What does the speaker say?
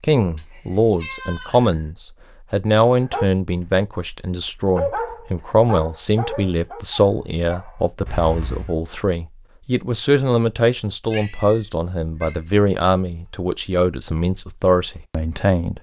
King, Lords and Commons had now in turn been vanquished and destroyed, and Cromwell seemed to be left the sole heir of the powers of all three. Yet were certain limitations still imposed on him by the very army to which he owed its immense authority, maintained